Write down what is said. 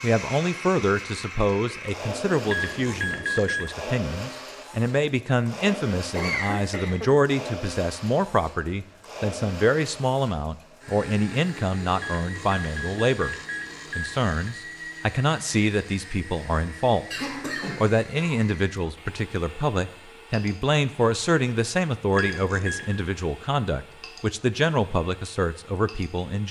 We have only further to suppose a considerable diffusion of socialist opinions, and it may become infamous in the eyes of the majority to possess more property than some very small amount or any income not earned by manual labor. Concerns, I cannot see that these people are in fault, or that any individual's particular public can be blamed for asserting the same authority over his individual conduct, which the general public asserts over people in general.